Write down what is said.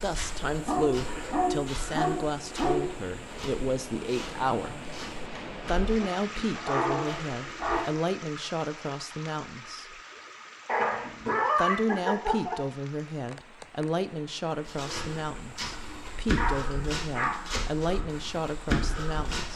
Thus time flew, till the sandglass told her it was the 8th hour. Thunder now peaked over her head, and lightning shot across the mountains. Thunder now peaked over her head, and lightning shot across the mountains. Peaked over her head, and lightning shot across the mountains.